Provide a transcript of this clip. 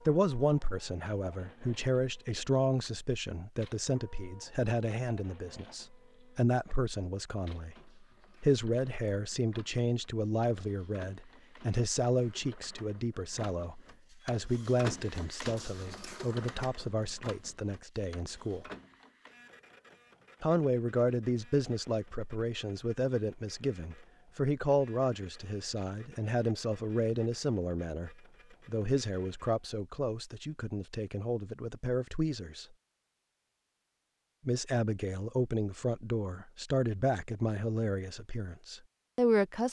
There was one person, however, who cherished a strong suspicion that the centipedes had had a hand in the business, and that person was Conway. His red hair seemed to change to a livelier red, and his sallow cheeks to a deeper sallow, as we glanced at him stealthily over the tops of our slates the next day in school. Conway regarded these businesslike preparations with evident misgiving, for he called Rogers to his side and had himself arrayed in a similar manner, though his hair was cropped so close that you couldn't have taken hold of it with a pair of tweezers. Miss Abigail, opening the front door, started back at my hilarious appearance. They were accustomed